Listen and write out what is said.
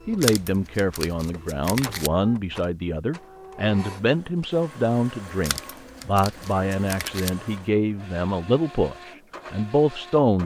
He laid them carefully on the ground, one beside the other, and bent himself down to drink. But by an accident he gave them a little push, and both stones